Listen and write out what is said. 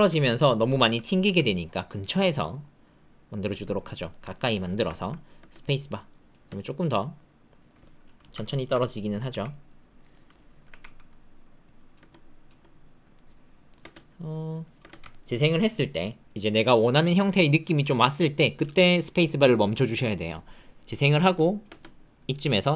떨어지면서 너무 많이 튕기게 되니까 근처에서 만들어주도록 하죠. 가까이 만들어서 스페이스바. 그러면 조금 더 천천히 떨어지기는 하죠. 재생을 했을 때 이제 내가 원하는 형태의 느낌이 좀 왔을 때 그때 스페이스바를 멈춰주셔야 돼요. 재생을 하고 이쯤에서